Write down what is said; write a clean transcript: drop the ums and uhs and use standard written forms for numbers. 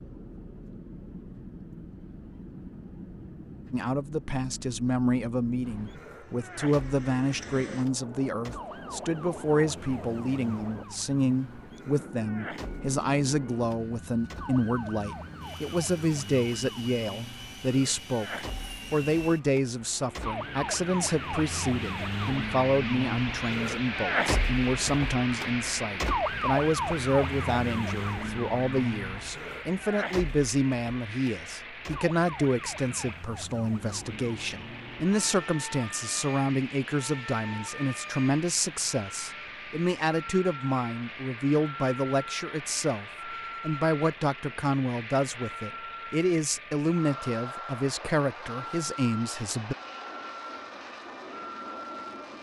Out of the past, his memory of a meeting with two of the vanished great ones of the earth stood before his people, leading them, singing with them, his eyes aglow with an inward light. It was of his days at Yale that he spoke, for they were days of suffering. Accidents had preceded and followed me on trains and boats, and were sometimes in sight, but I was preserved without injury through all the years. Infinitely busy man that he is, he could not do extensive personal investigation. In the circumstances surrounding Acres of Diamonds and its tremendous success, in the attitude of mind revealed by the lecture itself, and by what Dr. Conwell does with it, it is illuminative of his character, his aims, his ability.